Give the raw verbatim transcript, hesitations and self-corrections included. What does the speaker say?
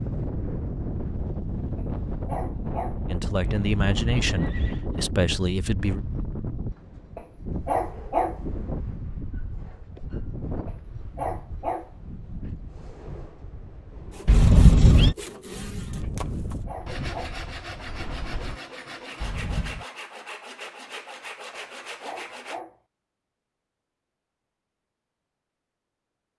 intellect and the imagination, especially if it be